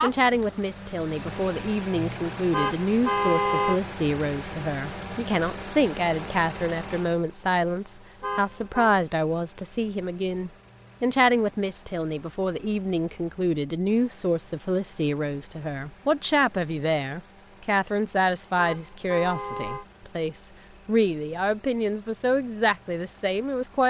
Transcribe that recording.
When chatting with Miss Tilney before the evening concluded, a new source of felicity arose to her. "You cannot think," added Catherine after a moment's silence, "how surprised I was to see him again." In chatting with Miss Tilney before the evening concluded, a new source of felicity arose to her. "What chap have you there?" Catherine satisfied his curiosity. "Place. Really, our opinions were so exactly the same, it was quite